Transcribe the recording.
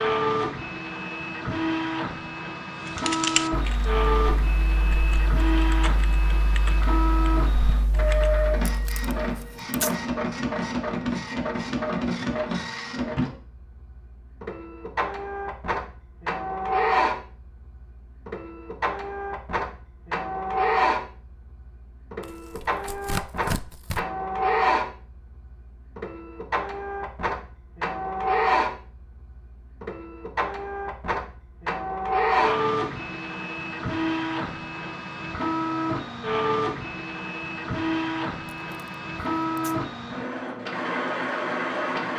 (no speech)